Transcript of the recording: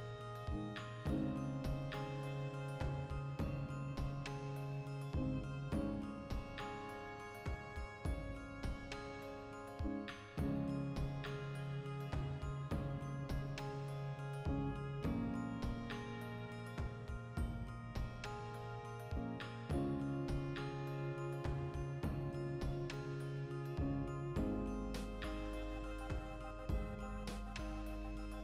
(no speech)